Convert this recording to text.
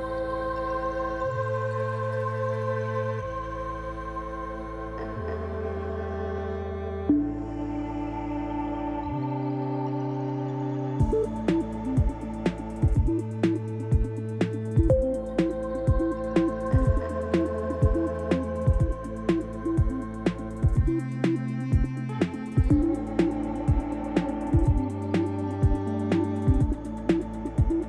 (no speech)